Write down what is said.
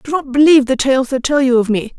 Do not believe the tales they tell you of me.